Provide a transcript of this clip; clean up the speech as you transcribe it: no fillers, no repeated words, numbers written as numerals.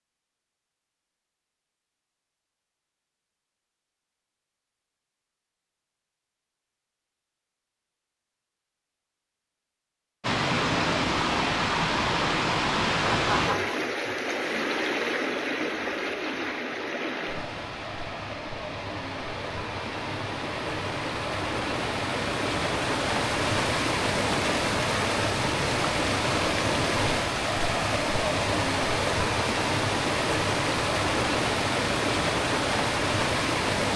(no speech)